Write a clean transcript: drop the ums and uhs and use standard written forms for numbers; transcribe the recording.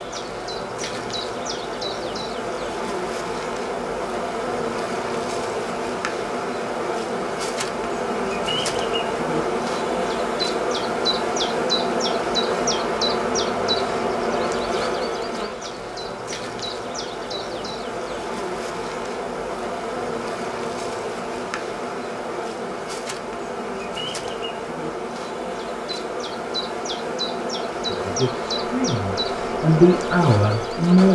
And the hour more